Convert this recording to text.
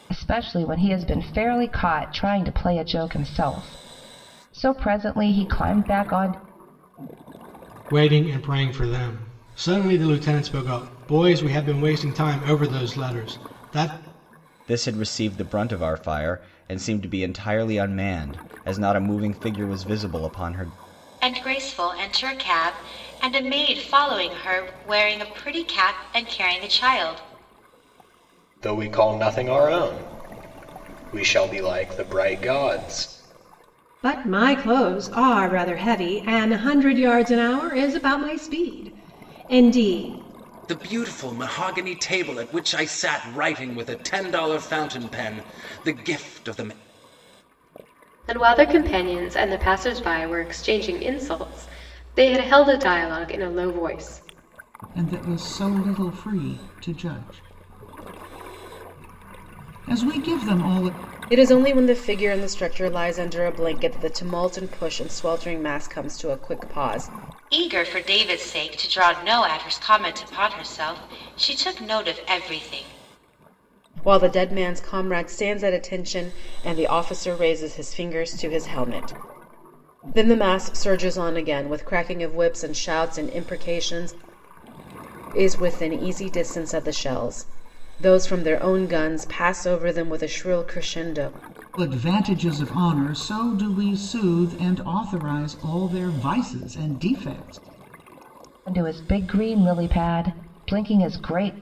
especially when he has been fairly caught trying to play a joke himself. So presently he climbed back on, waiting and praying for them. Suddenly the lieutenant spoke up. "Boys, we have been wasting time over those letters. This had received the brunt of our fire, and seemed to be entirely unmanned, as not a moving figure was visible upon her. And Graceful enter a cab, and a maid following her, wearing a pretty cap and carrying a child. Though we call nothing our own, we shall be like the bright gods. But my clothes are rather heavy, and 100 yards an hour is about my speed. Indeed. The beautiful mahogany table at which I sat writing with a $10 fountain pen, the gift of the... And while their companions and the passers-by were exchanging insults, they had held a dialogue in a low voice. And that was so little free to judge. As we give them all... It is only when the figure in the stretcher lies under a blanket that the tumult and push and sweltering mass comes to a quick pause. Eager for David's sake to draw no adverse comment upon herself, she took note of everything. While the dead man's comrade stands at attention and the officer raises his fingers to his helmet. Then the mass surges on again with cracking of whips and shouts and imprecations. Is within easy distance of the shells. Those from their own guns pass over them with a shrill crescendo. Advantages of honor, so do we soothe and authorize all their vices and defects. Into his big green lily pad, blinking his great